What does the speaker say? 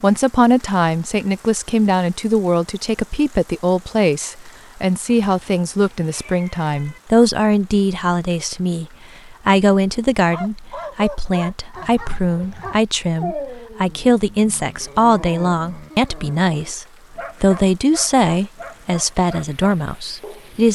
Once upon a time, St. Nicholas came down into the world to take a peep at the old place and see how things looked in the springtime. Those are indeed holidays to me. I go into the garden, I plant, I prune, I trim, I kill the insects all day long. Can't be nice. Though they do say, as fat as a dormouse.